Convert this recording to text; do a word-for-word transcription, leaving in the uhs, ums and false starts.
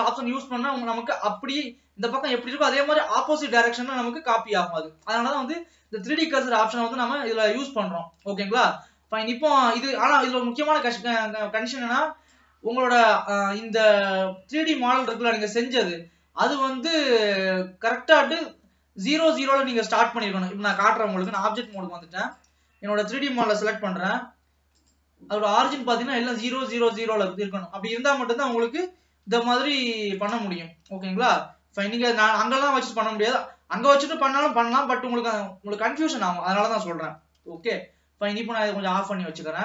Option use பண்ணா நமக்கு அப்படி இந்த பக்கம் எப்படி இருக்கோ அதே மாதிரி ஆப்போசிட் டைரக்ஷன்ல நமக்கு காப்பி ஆகும் அது. அதனால தான் வந்து இந்த த்ரீ டி கர்சர் ஆப்ஷனை வந்து நம்ம இதுல யூஸ் பண்றோம். ஓகேங்களா? ஃபைன். இப்போ இது ஆனா இதுல ஒரு முக்கியமான கண்டிஷன் என்னன்னா உங்களோட இந்த த்ரீ டி மாடல் இருக்குல்ல நீங்க செஞ்சது அது வந்து கரெக்டாட்டு ஜீரோ ஜீரோல நீங்க ஸ்டார்ட் பண்ணிருக்கணும். இப்போ நான் காட்டுறேன் உங்களுக்கு. நான் ஆப்ஜெக்ட் மோடுக்கு வந்துட்டேன். என்னோட த்ரீ டி மாடலை செலக்ட் பண்றேன். அதோட ஆரிஜின் பாத்தீங்கன்னா எல்லாம் ஜீரோ ஜீரோ ஜீரோல இருக்கணும். அப்படி இருந்தா மட்டும்தான் உங்களுக்கு இந்த மாதிரி பண்ண முடியும். ஓகேங்களா? ஃபைன். நீங்க அங்கெல்லாம் வச்சு பண்ண முடியாது. அங்க வச்சுட்டு பண்ணாலும் பண்ணலாம். பட் உங்களுக்கு உங்களுக்கு கன்ஃபியூஷன் ஆகும். அதனால தான் சொல்றேன். Okay fine. இப்போ நான் இதை கொஞ்சம் ஆஃப் பண்ணி வச்சுக்கிறேன்.